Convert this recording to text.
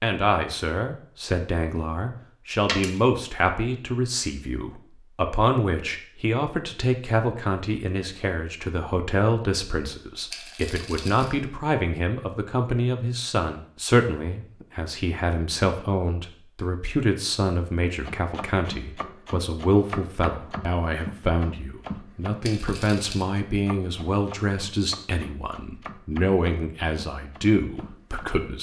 "And I, sir," said Danglars, "shall be most happy to receive you." Upon which he offered to take Cavalcanti in his carriage to the Hôtel des Princes, if it would not be depriving him of the company of his son. Certainly, as he had himself owned, the reputed son of Major Cavalcanti was a willful fellow. "Now I have found you, nothing prevents my being as well dressed as anyone, knowing as I do the goodness